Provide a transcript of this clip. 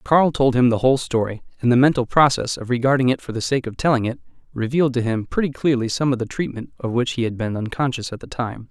Carl told him the whole story, and the mental process of regarding it for the sake of telling it revealed to him pretty clearly some of the treatment of which he had been unconscious at the time.